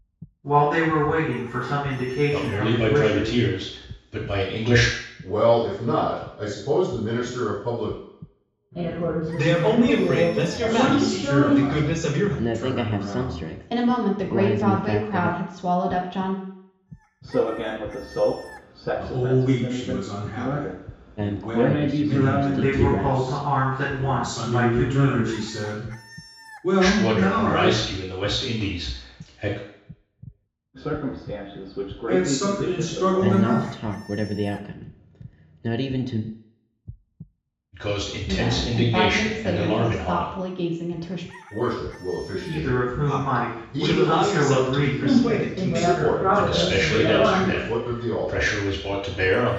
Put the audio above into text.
While they were waiting for some indication from by privateers, but by English? Well, if not, I suppose the Minister of Public... They are only afraid lest your Majesty hear of the goodness of your... And I think I have some strength. In a moment, the great Broadway crowd had swallowed up John. So again, with the soap, sex offense... The whole week she was unhappy. And when may be surrounded, they were called to arms at once by two leaders, she said. Well, now rescue in the West Indies. Heck. Circumstances which greatly... It's something to struggle with. And not to talk, whatever the outcome. Not even to... Caused intense indignation and alarm in thoughtfully gazing into worship will officiate. Either of whom might. He was also agreed for support, especially that pressure was brought to bear on